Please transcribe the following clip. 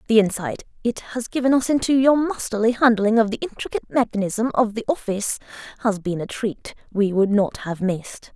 the insight it has given us into your masterly handling of the intricate mechanism of the office has been a treat we would not have missed.